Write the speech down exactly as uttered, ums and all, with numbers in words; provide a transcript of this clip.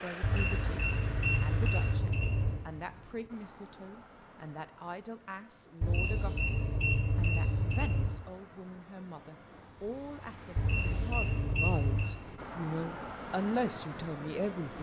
There would be the Duke, and the Duchess, and that prig Mistletoe, and that idle ass Lord Augustus, and that venomous old woman her mother, all at him. Hard advice, you know, unless you tell me everything.